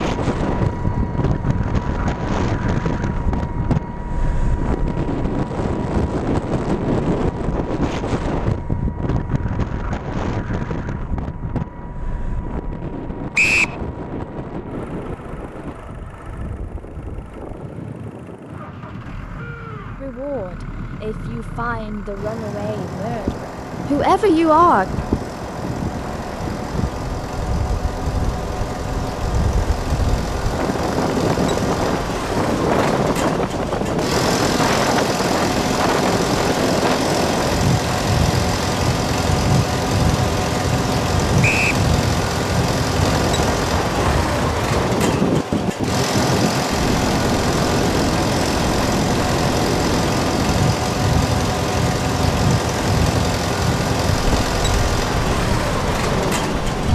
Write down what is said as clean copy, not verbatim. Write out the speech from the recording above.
Reward if you find the runaway murderer. Whoever you are,